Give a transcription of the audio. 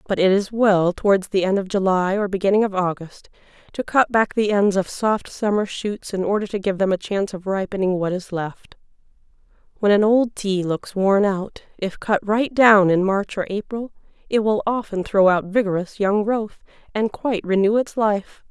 but it is well, towards the end of July or beginning of August, to cut back the ends of soft summer shoots in order to give them a chance of ripening what is left. When an old tea looks worn out, if cut right down in March or April, it will often throw out vigorous young growth and quite renew its life.